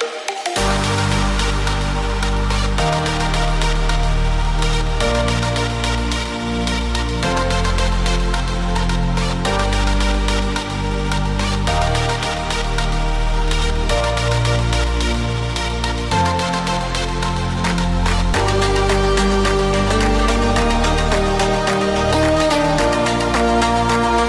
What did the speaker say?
(no speech)